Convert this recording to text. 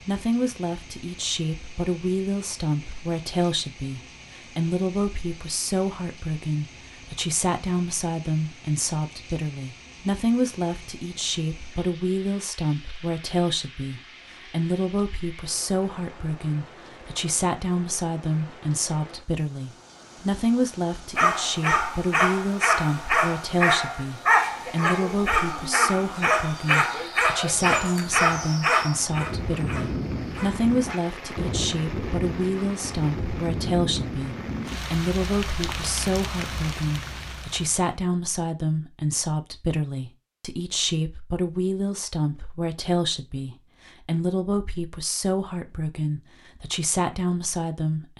Nothing was left to each sheep but a wee little stump where a tail should be, and little Bo Peep was so heartbroken that she sat down beside them and sobbed bitterly. Nothing was left to each sheep but a wee little stump where a tail should be, and little Bo Peep was so heartbroken that she sat down beside them and sobbed bitterly. Nothing was left to each sheep but a wee little stump where a tail should be, and little Bo Peep was so heartbroken that she sat down beside them and sobbed bitterly. Nothing was left to each sheep but a wee little stump where a tail should be, and little Bo Peep was so heartbroken that she sat down beside them and sobbed bitterly. To each sheep but a wee little stump where a tail should be, and little Bo Peep was so heartbroken that she sat down beside them